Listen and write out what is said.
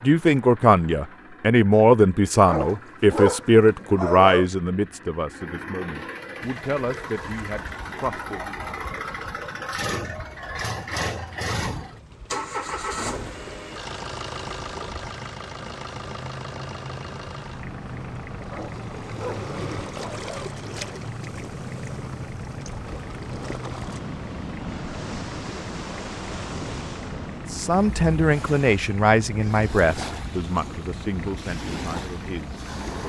Do you think Orcagna, any more than Pisano, if his spirit could rise in the midst of us at this moment, would tell us that he had trusted? Some tender inclination rising in my breast, as much as a single sentence either of his